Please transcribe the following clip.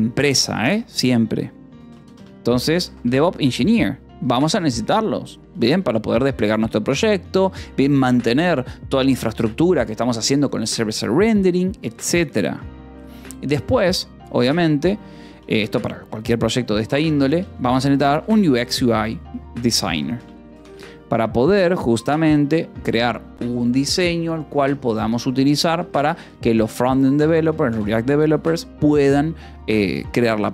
empresa, siempre. Entonces, DevOps Engineer. Vamos a necesitarlos, bien, para poder desplegar nuestro proyecto, bien, mantener toda la infraestructura que estamos haciendo con el server-side rendering, etc. Y después, obviamente, esto para cualquier proyecto de esta índole, vamos a necesitar un UX UI designer para poder justamente crear un diseño al cual podamos utilizar para que los front-end developers, los React developers puedan crear la